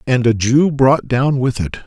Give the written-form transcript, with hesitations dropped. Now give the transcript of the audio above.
and a Jew brought down with it